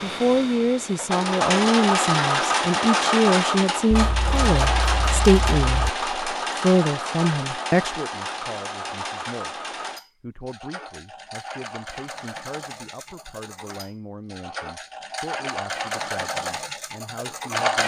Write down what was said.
For 4 years he saw her only in the summers, and each year she had seemed taller, statelier, further from him. Next witness called was Mrs. Morse, who told briefly how she had been placed in charge of the upper part of the Langmore mansion shortly after the tragedy, and how she had been